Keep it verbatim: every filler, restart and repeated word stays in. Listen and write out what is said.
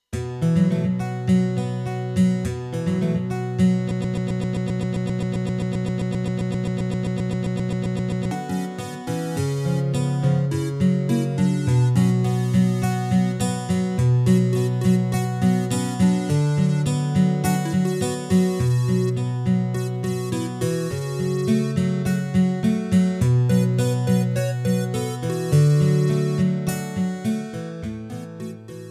(no speech)